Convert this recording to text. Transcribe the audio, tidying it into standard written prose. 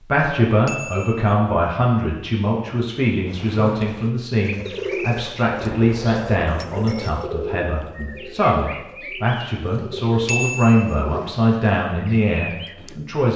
Bathsheba, overcome by 100 tumultuous feelings resulting from the scene, abstractedly sat down on a tuft of heather. Suddenly, Bathsheba saw a sort of rainbow upside down in the air, and Troy's